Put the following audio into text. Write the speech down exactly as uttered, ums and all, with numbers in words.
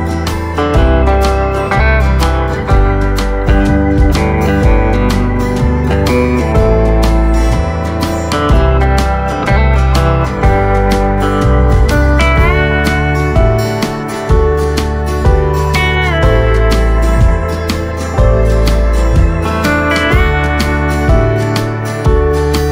(no speech)